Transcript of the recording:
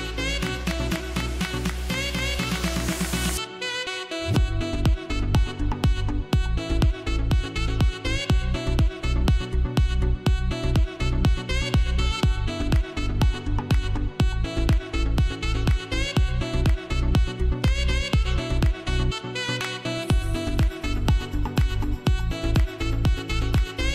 (no speech)